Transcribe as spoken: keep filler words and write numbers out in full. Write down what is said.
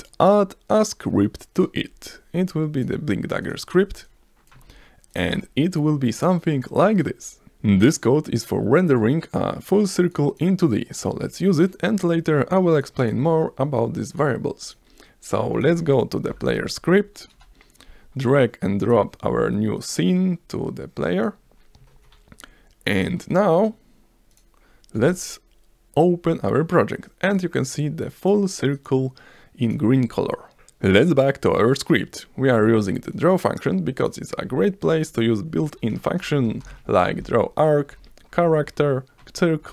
add a script to it. It will be the BlinkDagger script, and it will be something like this. This code is for rendering a full circle in two D, so let's use it, and later I will explain more about these variables. So let's go to the player script, drag and drop our new scene to the player, and now let's open our project, and you can see the full circle in green color. Let's back to our script. We are using the draw function because it's a great place to use built-in function like draw arc, character, circle,